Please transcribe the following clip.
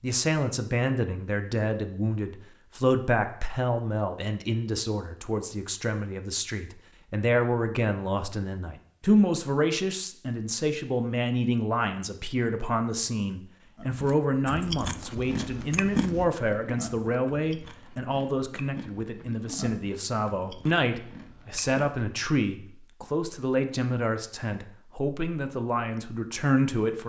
The assailants, abandoning their dead and wounded, flowed back pell-mell and in disorder towards the extremity of the street, and there were again lost in the night. Two most voracious and insatiable man-eating lions appeared upon the scene, and for over 9 months waged an intermittent warfare against the railway and all those connected with it in the vicinity of Tsavo. At night I sat up in a tree close to the late jemadar's tent, hoping that the lions would return to it for